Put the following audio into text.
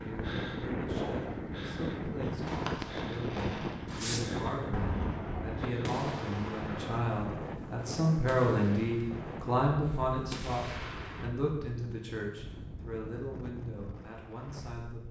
So, like, sometimes I feel like it is harder at the algonquin when a child, at some peril indeed, climbed upon its top and looked into the church through a little window at one side of the